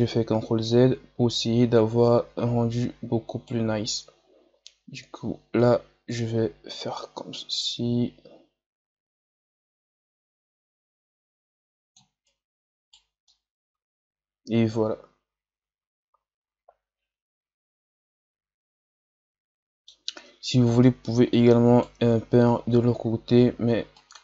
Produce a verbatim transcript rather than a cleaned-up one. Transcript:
Je fais contrôle Z pour essayer d'avoir un rendu beaucoup plus nice. Du coup, là, je vais faire comme ceci. Et voilà. Si vous voulez, vous pouvez également euh, peindre de l'autre côté, mais